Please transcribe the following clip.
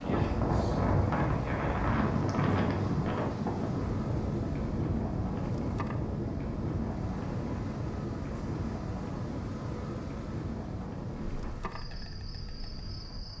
(no speech)